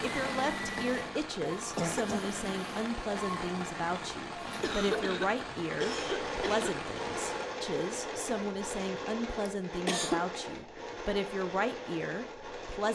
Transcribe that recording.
If your left ear itches, someone is saying unpleasant things about you. But if your right ear, pleasant things, itches, someone is saying unpleasant things about you. But if your right ear,